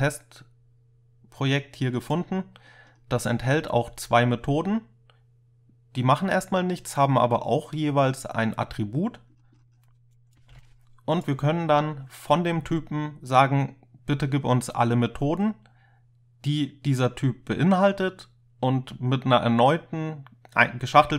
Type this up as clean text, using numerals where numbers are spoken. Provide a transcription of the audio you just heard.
Testprojekt hier gefunden. Das enthält auch 2 Methoden. Die machen erstmal nichts, haben aber auch jeweils ein Attribut. Und wir können dann von dem Typen sagen, bitte gib uns alle Methoden, die dieser Typ beinhaltet, und mit einer erneuten geschachtelten